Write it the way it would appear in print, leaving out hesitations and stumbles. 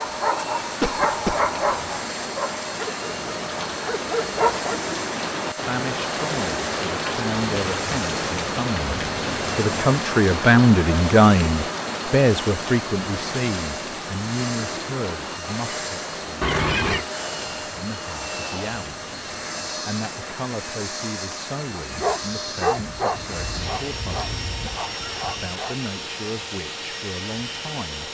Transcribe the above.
Spanish tribes would stand their accounts in thunder, for the country abounded in game. Bears were frequently seen, and numerous herds of muskoxen in the heart of the Alps, and that the colour proceeded solely from the presence of certain corpuscles, about the nature of which for a long time